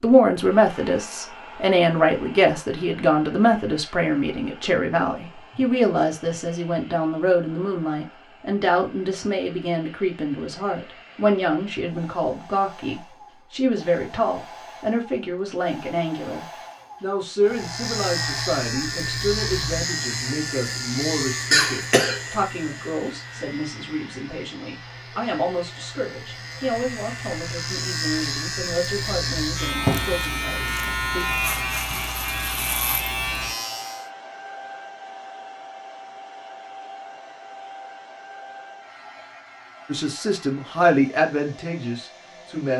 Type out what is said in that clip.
The Warrens were Methodists, and Anne rightly guessed that he had gone to the Methodist prayer meeting at Cherry Valley. He realized this as he went down the road in the moonlight, and doubt and dismay began to creep into his heart. When young, she had been called gawky. She was very tall, and her figure was lank and angular. Now, sir, in civilized society, external advantages make us more respected. Talking of girls, said Mrs. Reeves impatiently, I am almost discouraged. He always walked home with her from evening meetings and left her partners in quilting parties. It's a system highly advantageous to men.